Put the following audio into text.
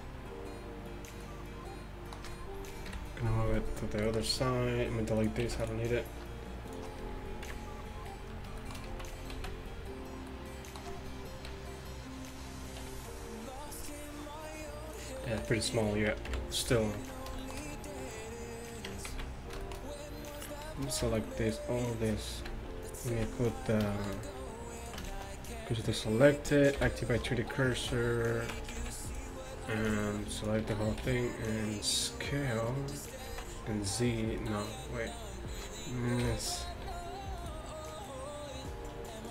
Gonna move it to the other side. I'm gonna delete this, I don't need it. Yeah, pretty small yet, still. Select this, all this. Let me put the selected, activate 3D cursor, and select the whole thing, and scale, and Z, no, wait,